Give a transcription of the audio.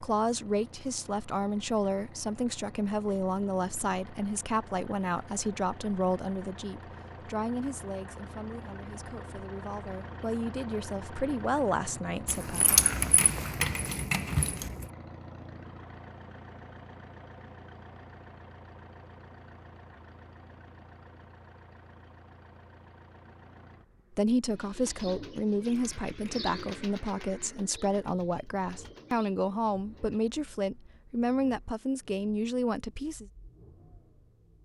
Claus raked his left arm and shoulder. Something struck him heavily along the left side, and his cap light went out as he dropped and rolled under the Jeep, drawing in his legs and fumbling under his coat for the revolver. "Well, you did yourself pretty well last night," said Papa. Then he took off his coat, removing his pipe and tobacco from the pockets, and spread it on the wet grass. "Town and go home," but Major Flint, remembering that Puffin's game usually went to pieces,